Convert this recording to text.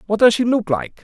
What does she look like?